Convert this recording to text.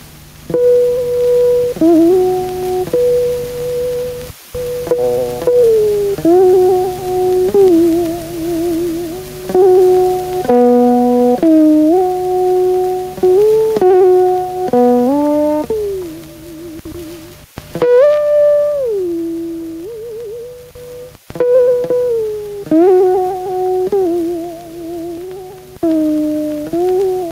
(no speech)